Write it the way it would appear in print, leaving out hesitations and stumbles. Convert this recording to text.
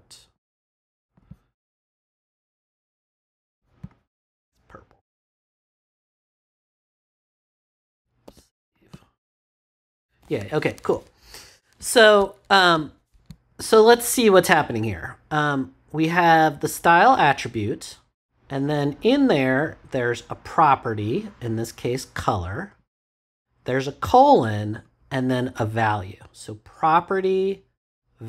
Purple. Yeah, okay, cool. So, so let's see what's happening here. We have the style attribute, and then in there, there's a property, in this case, color. There's a colon, and then a value. So property,